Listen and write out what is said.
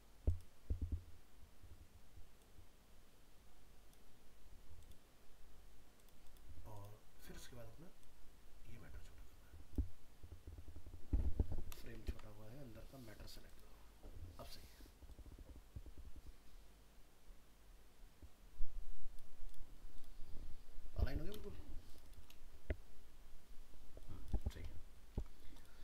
और फिर उसके बाद अपना ये मैटर छोटा करना है, फ्रेम छोटा हुआ है, अंदर का मैटर सेलेक्ट करो, अब सही है। अलाइन हो गया बिल्कुल, सही है।